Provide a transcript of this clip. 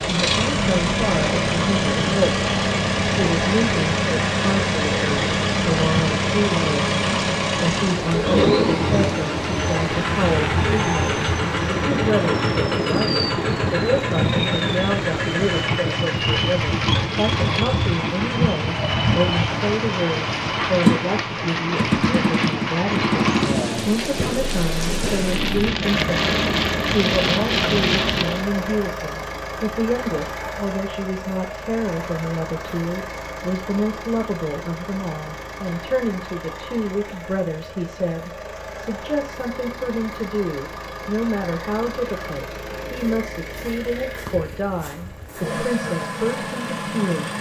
and had not gone far as the hunter had hoped. It was moving towards the hospital area along a tree line, and he was unable to trust them to try to call the signal. His brother was delighted. The real problem had now got the little space over the river. That could not be any way, or you say the word, or I would like to give you a secret of gratitude. Once upon a time, there were 3 princesses, who were all 3 young and beautiful, but the youngest, although she was not fairer than the other 2, was the most lovable of them all. And turning to the 2 wicked brothers, he said, "Suggest something for him to do, no matter how difficult. He must succeed in it or die." The princess burst into tears.